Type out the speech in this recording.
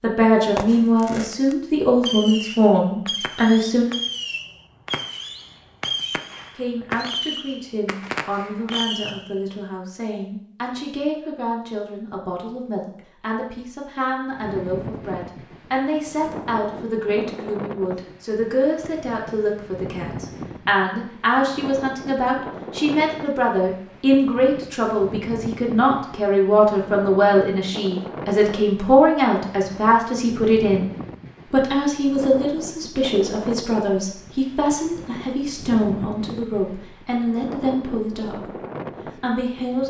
The badger meanwhile assumed the old woman's form, and as soon came out to greet him on the veranda of the little house, saying, and she gave her grandchildren a bottle of milk, and a piece of ham and a loaf of bread, and they set out for the great gloomy wood. So the girl set out to look for the cat, and as she was hunting about she met her brother, in great trouble because he could not carry water from the well in a sheaf, as it came pouring out as fast as he put it in. But as he was a little suspicious of his brothers, he fastened a heavy stone on to the rope and let them pull it up, and beheld